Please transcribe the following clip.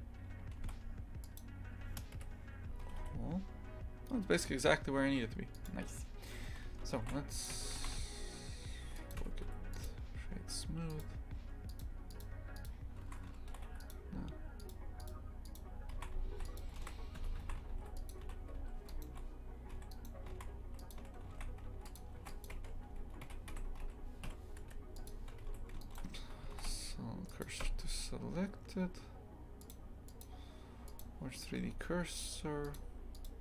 Cool. Well, it's basically exactly where I need it to be. Nice. So let's look at shade smooth. No. So cursor to selected. Watch 3D cursor.